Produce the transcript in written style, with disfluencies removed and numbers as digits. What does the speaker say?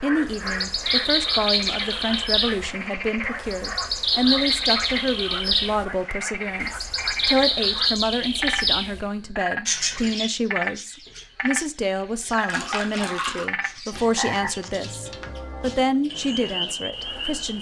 In the evening, the first volume of the French Revolution had been procured, and Milly stuck to her reading with laudable perseverance, till at 8 her mother insisted on her going to bed, clean as she was. Mrs. Dale was silent for a minute or two before she answered this, but then she did answer it. Christian